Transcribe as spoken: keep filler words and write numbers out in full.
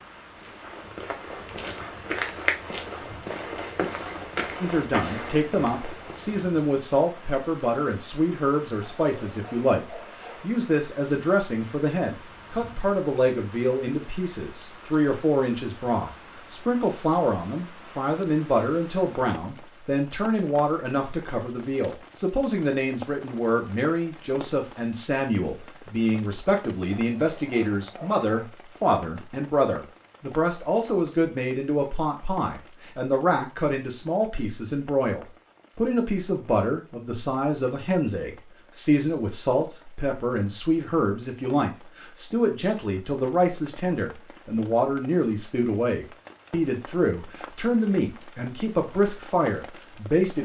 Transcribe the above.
These are done. Take them out. Season them with salt, pepper, butter, and sweet herbs or spices if you like. Use this as a dressing for the head. Cut part of a leg of veal into pieces, three or four inches broad. Sprinkle flour on them, fry them in butter until brown, then turn in water enough to cover the veal. Supposing the names written were Mary, Joseph, and Samuel, being respectively the investigator's mother, father, and brother. The breast also is good made into a pot pie, and the rack cut into small pieces and broiled. Put in a piece of butter of the size of a hen's egg. Season it with salt, pepper, and sweet herbs if you like. Stew it gently till the rice is tender and the water nearly stewed away. Heated through, turn the meat and keep a brisk fire. Baste it